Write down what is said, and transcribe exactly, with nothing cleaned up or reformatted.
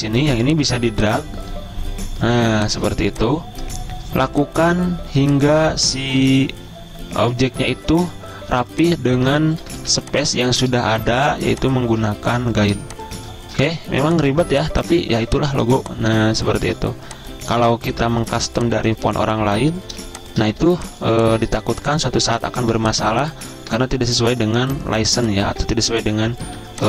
Sini yang ini bisa di drag. Nah, seperti itu. Lakukan hingga si objeknya itu rapi dengan space yang sudah ada, yaitu menggunakan guide. Oke, memang ribet ya, tapi ya itulah logo. Nah, seperti itu. Kalau kita mengcustom dari font orang lain, nah itu e, ditakutkan suatu saat akan bermasalah karena tidak sesuai dengan license ya, atau tidak sesuai dengan e,